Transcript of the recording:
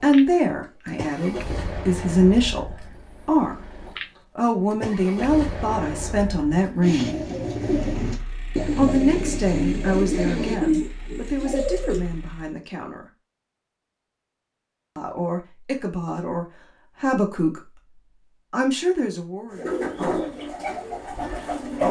And there, I added, is his initial, R. Oh, woman, the amount of thought I spent on that ring. On the next day, I was there again, but there was a different man behind the counter. Or Ichabod, or Habakkuk. I'm sure there's a word.